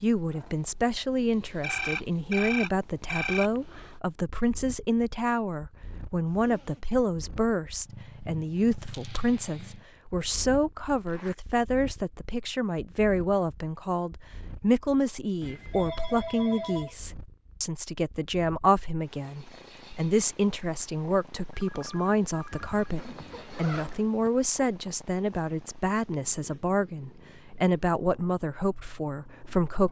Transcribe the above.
You would have been specially interested in hearing about the tableau of the princes in the tower, when one of the pillows burst, and the youthful princes were so covered with feathers that the picture might very well have been called Michaelmas Eve, or Plucking the Geese, since to get the jam off him again. And this interesting work took people's minds off the carpet, and nothing more was said just then about its badness as a bargain, and about what Mother hoped for from Coco